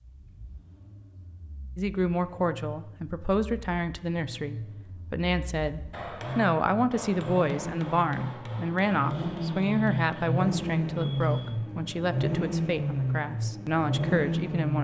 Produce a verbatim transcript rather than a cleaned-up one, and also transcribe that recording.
Daisy grew more cordial, and proposed retiring to the nursery, but Nan said, "No, I want to see the boys and the barn," and ran off, swinging her hat by one string till it broke when she left it to its fate on the grass. Acknowledged courage even in one